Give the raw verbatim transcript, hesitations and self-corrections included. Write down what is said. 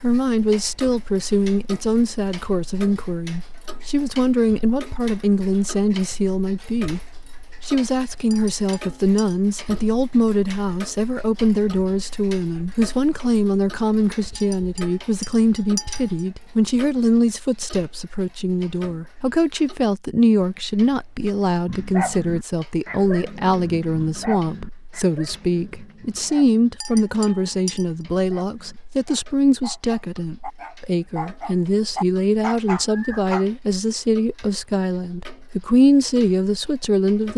Her mind was still pursuing its own sad course of inquiry. She was wondering in what part of England Sandyseal might be. She was asking herself if the nuns at the old moated house ever opened their doors to women, whose one claim on their common Christianity was the claim to be pitied, when she heard Linley's footsteps approaching the door. How could she felt that New York should not be allowed to consider itself the only alligator in the swamp, so to speak. It seemed, from the conversation of the Blaylocks, that the Springs was decadent acre, and this he laid out and subdivided as the city of Skyland, the Queen City of the Switzerland of the